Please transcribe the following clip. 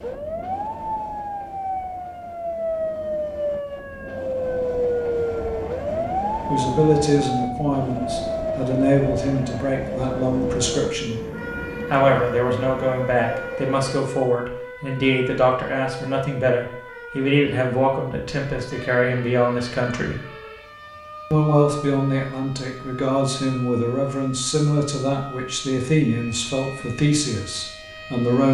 whose abilities and requirements had enabled him to break that long prescription. However, there was no going back. They must go forward. Indeed, the doctor asked for nothing better. He would even have welcomed a tempest to carry him beyond this country. The Commonwealth beyond the Atlantic regards him with a reverence similar to that which the Athenians felt for Theseus and the Romans